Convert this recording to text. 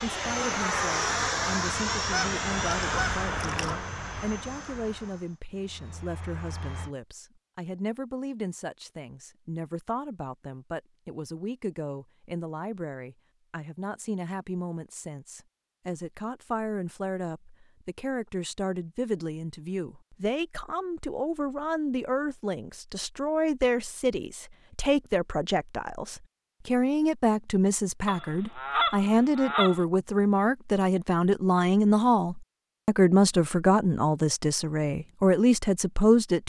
spite of himself and the sympathy he undoubtedly felt for her, an ejaculation of impatience left her husband's lips. I had never believed in such things, never thought about them, but it was a week ago, in the library. I have not seen a happy moment since. As it caught fire and flared up, the characters started vividly into view. They come to overrun the Earthlings, destroy their cities, take their projectiles. Carrying it back to Mrs. Packard, I handed it over with the remark that I had found it lying in the hall. Packard must have forgotten all this disarray, or at least had supposed it